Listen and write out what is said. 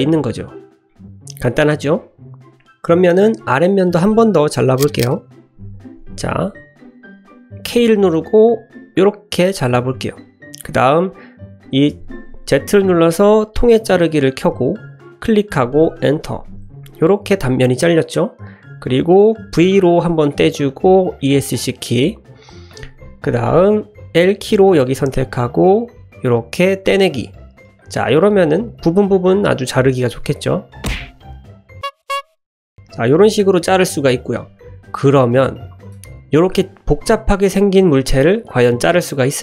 있는 거죠. 간단하죠? 그러면은 아랫면도 한 번 더 잘라 볼게요. 자, K를 누르고 이렇게 잘라 볼게요. 그 다음 이 Z를 눌러서 통에 자르기를 켜고 클릭하고 엔터. 이렇게 단면이 잘렸죠. 그리고 V로 한번 떼주고 ESC 키, 그 다음 L키로 여기 선택하고 이렇게 떼내기. 자, 이러면은 부분 아주 자르기가 좋겠죠. 자, 이런 식으로 자를 수가 있고요. 그러면 이렇게 복잡하게 생긴 물체를 과연 자를 수가 있을까요?